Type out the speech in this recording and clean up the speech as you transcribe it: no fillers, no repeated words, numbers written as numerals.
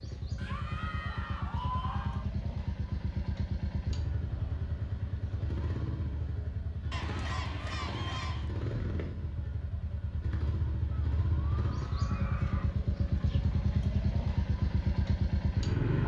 (no speech)